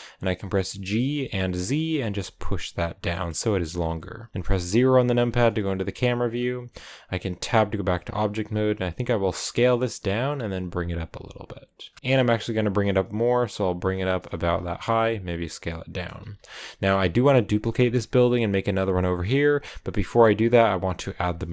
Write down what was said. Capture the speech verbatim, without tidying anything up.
And I can press G and Z and just push that down so it is longer. And press zero on the numpad to go into the camera view. I can tab to go back to object mode, and I think I will scale this down and then bring it up a little bit. And I'm actually going to bring it up more, so I'll bring it up about that high, maybe scale it down. Now I do want to duplicate this building and make another one over here, but before I do that, I want to add the